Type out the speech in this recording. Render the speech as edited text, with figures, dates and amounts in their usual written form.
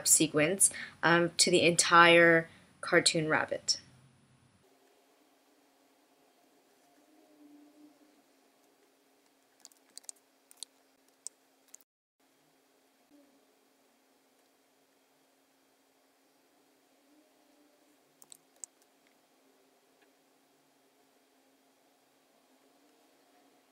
sequence to the entire cartoon rabbit.